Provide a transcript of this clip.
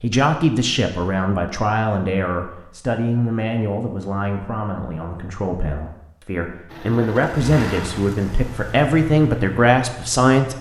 He jockeyed the ship around by trial and error, studying the manual that was lying prominently on the control panel. And when the representatives who had been picked for everything but their grasp of science